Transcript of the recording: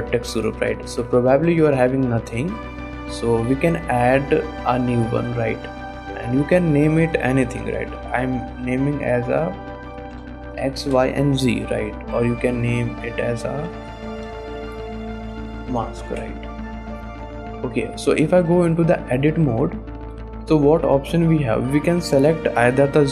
text group, right? So probably you are having nothing, so we can add a new one, right? And you can name it anything, right? I'm naming as a X, Y and Z, right? Or you can name it as a mask, right? Okay, so if I go into the edit mode, so what option we have? We can select either the